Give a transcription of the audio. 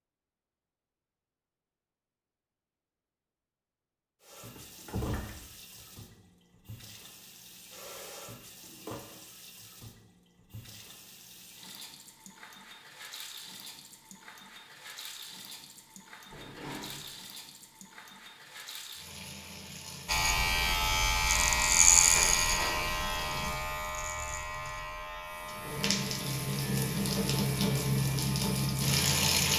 (no speech)